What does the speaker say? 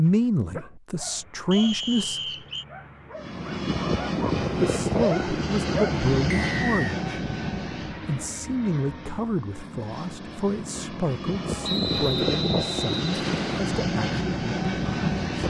mainly the strangeness. The slope was of a brilliant orange, and seemingly covered with frost, for it sparkled so brightly in the sun as to actually open eyes.